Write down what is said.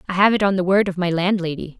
I have it on the word of my landlady.